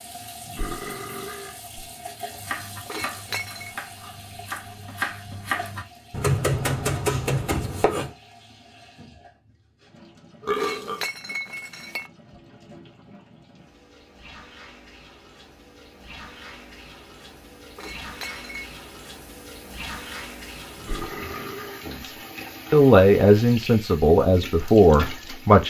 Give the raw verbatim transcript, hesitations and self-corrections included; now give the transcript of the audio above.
Delay as insensible as before. Watch